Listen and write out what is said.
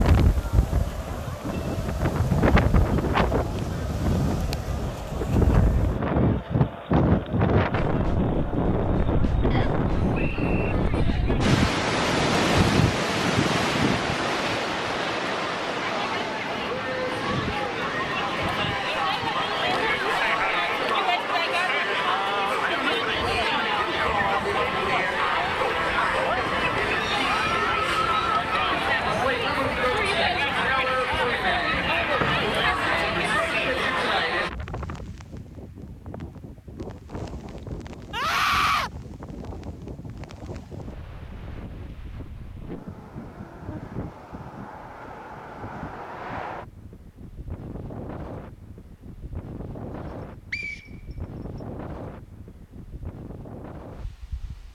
(no speech)